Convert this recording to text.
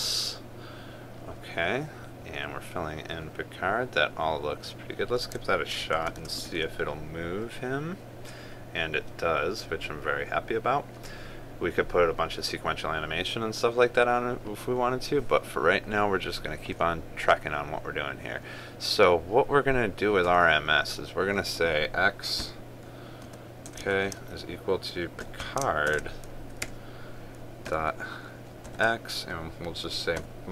Yes. Okay, and we're filling in Picard. That all looks pretty good. Let's give that a shot and see if it'll move him. And it does, which I'm very happy about. We could put a bunch of sequential animation and stuff like that on it if we wanted to, but for right now we're just going to keep on tracking on what we're doing here. So what we're going to do with RMS is we're going to say X, okay, is equal to Picard dot X, and we'll just say